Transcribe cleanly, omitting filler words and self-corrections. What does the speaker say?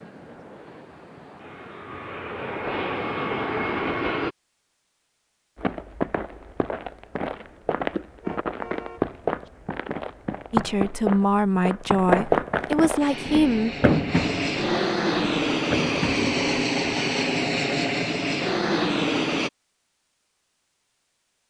To mar my joy. It was like him.